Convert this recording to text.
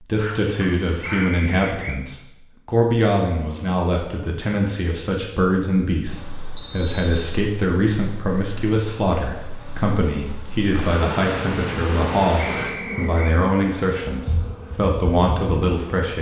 Destitute of human inhabitants, Gorbey Island was now left to the tenancy of such birds and beasts as had escaped their recent promiscuous slaughter, company, heated by the high temperature of the hall and by their own exertions, felt the want of a little fresh air.